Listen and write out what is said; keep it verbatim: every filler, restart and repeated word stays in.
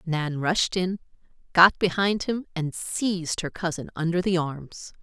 Nan rushed in, got behind him, and seized her cousin under the arms.